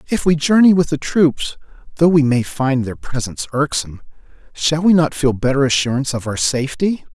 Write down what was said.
If we journey with the troops, though we may find their presence irksome, shall we not feel better assurance of our safety?